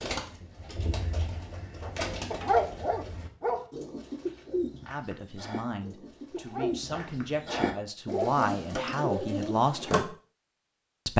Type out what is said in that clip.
Habit of his mind to reach some conjecture as to why and how he had lost her.